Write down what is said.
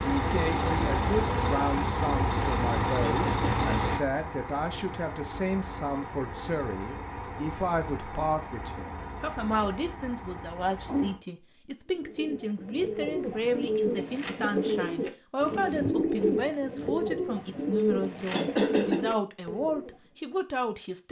creating a good round sum for my bow and said that I should have the same sum for Zuri if I would part with him. Half a mile distant was a large city, its pink tintings glistering bravely in the pink sunshine, while hundreds of pink banners floated from its numerous domes. Without a word, he got out his